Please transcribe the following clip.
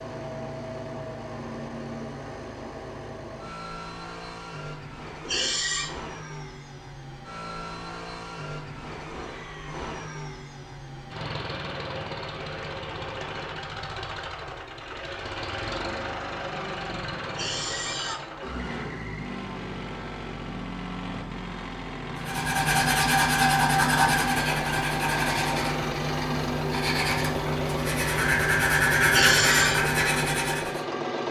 (no speech)